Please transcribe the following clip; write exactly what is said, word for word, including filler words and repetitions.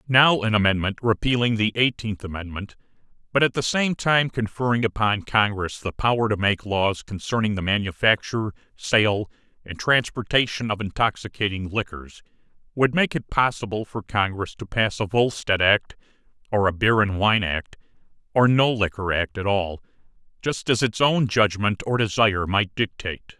now an amendment repealing the eighteenth Amendment, but at the same time conferring upon Congress the power to make laws concerning the manufacture, sale, and transportation of intoxicating liquors, would make it possible for Congress to pass a Volstead Act, or a Beer and Wine Act, or no Liquor Act at all, just as its own judgment or desire might dictate.